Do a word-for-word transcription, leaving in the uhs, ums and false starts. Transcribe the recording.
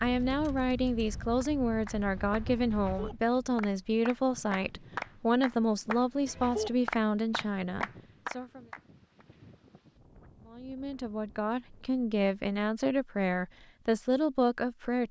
I am now writing these closing words in our God-given home, built on this beautiful site, one of the most lovely spots to be found in China. So from the monument of what God can give in answer to prayer, this little book of prayer